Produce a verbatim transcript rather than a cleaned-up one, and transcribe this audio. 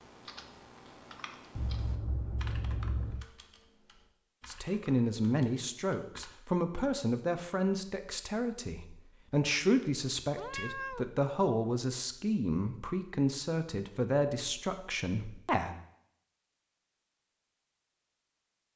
It's taken in as many strokes from a person of their friend's dexterity, and shrewdly suspected that the whole was a scheme preconcerted for their destruction. There!